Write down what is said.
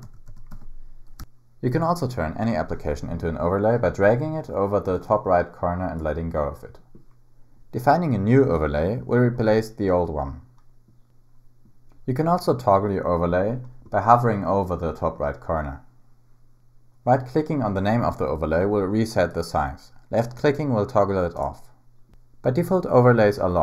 You can also turn any application into an overlay by dragging it over the top right corner and letting go of it. Defining a new overlay will replace the old one. You can also toggle your overlay by hovering over the top right corner. Right-clicking on the name of the overlay will reset the size. Left-clicking will toggle it off. By default, overlays are locked.